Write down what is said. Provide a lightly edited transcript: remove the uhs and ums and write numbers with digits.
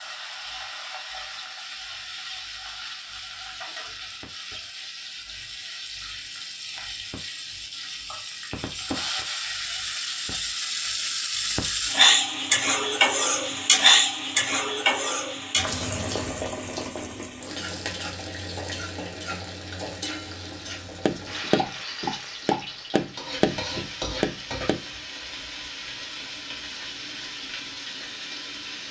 (no speech)